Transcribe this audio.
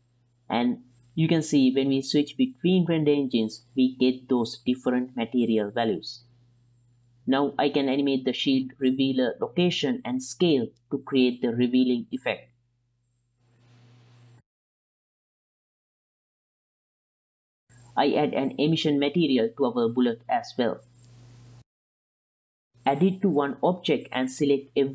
And you can see when we switch between render engines, we get those different material values. Now I can animate the shield revealer location and scale to create the revealing effect. I add an emission material to our bullet as well. Add it to one object and select every